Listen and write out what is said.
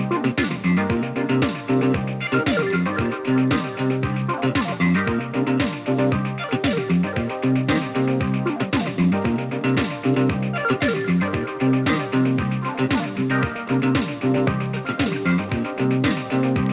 (no speech)